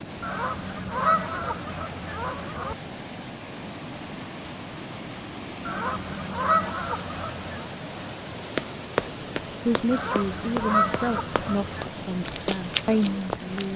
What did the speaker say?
whose mysteries even itself not understand.